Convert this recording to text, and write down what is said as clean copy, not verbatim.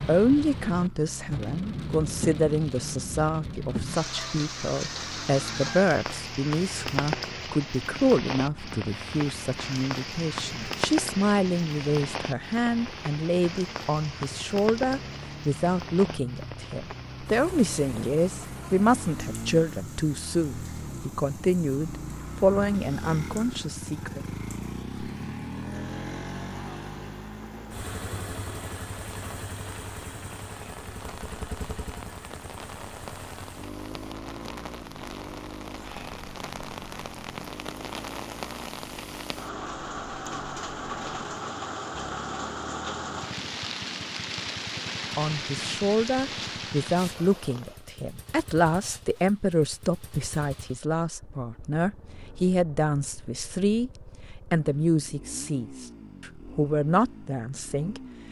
Only Countess Helen, considering the society of such people as the birds beneath her, could be cruel enough to refuse such an invitation. She smilingly raised her hand and laid it on his shoulder without looking at him. "The only thing is, we mustn't have children too soon," he continued, following an unconscious secret. On his shoulder without looking at him. At last the emperor stopped beside his last partner. He had danced with 3, and the music ceased. Who were not dancing